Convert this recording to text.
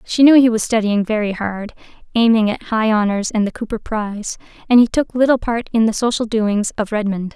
She knew he was studying very hard, aiming at high honors and the Cooper Prize, and he took little part in the social doings of Redmond.